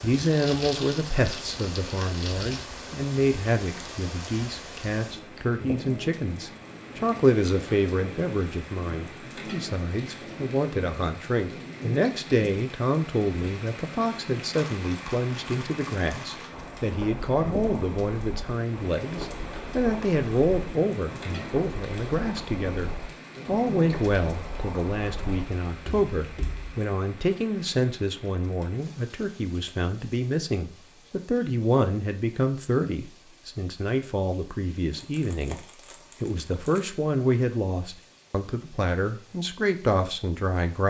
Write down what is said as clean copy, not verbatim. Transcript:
These animals were the pests of the farmyard, and made havoc with geese, cats, turkeys, and chickens. Chocolate is a favorite beverage of mine. Besides, I wanted a hot drink. The next day Tom told me that the fox had suddenly plunged into the grass, that he had caught hold of one of its hind legs, and that they had rolled over and over on the grass together. All went well till the last week in October, when on taking the census one morning a turkey was found to be missing. The 31 had become 30 since nightfall the previous evening. It was the first one we had lost. Onto the platter and scraped off some dry grass.